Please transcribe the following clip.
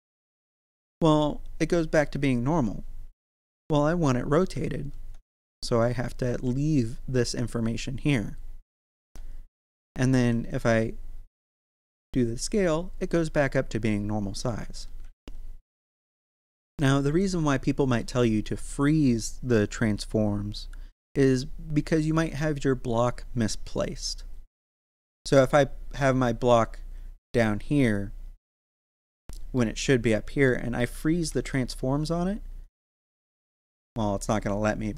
Well, it goes back to being normal. Well, I want it rotated, so I have to leave this information here. And then if I do the scale, it goes back up to being normal size. Now, the reason why people might tell you to freeze the transforms is because you might have your block misplaced. So if I have my block down here when it should be up here and I freeze the transforms on it, well, it's not going to let me